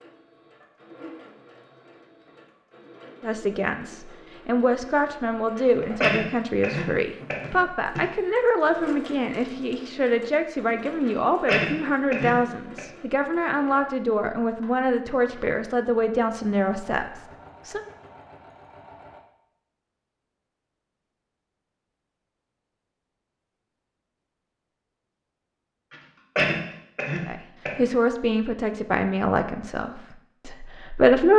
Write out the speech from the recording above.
That's the Gans. And what Scotchmen will do until their country is free. Papa, I could never love him again if he should eject you by giving you all but a few $100,000. The governor unlocked a door and with one of the torchbearers led the way down some narrow steps. His horse being protected by a male like himself. But if no